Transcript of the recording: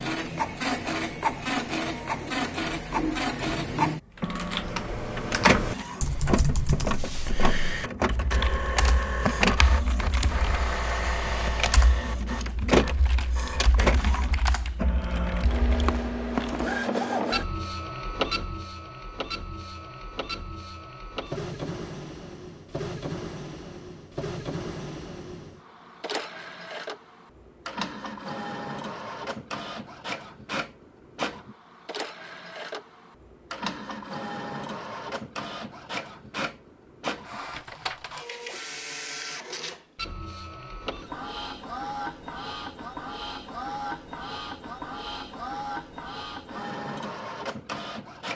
(no speech)